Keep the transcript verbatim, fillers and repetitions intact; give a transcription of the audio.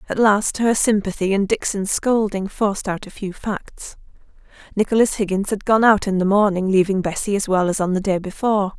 At last her sympathy and Dixon's scolding forced out a few facts. Nicholas Higgins had gone out in the morning, leaving Bessie as well as on the day before.